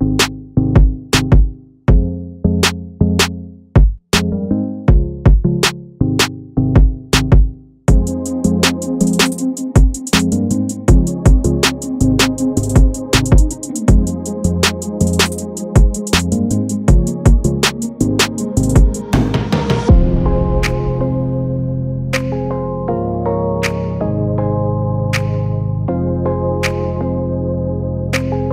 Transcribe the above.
(no speech)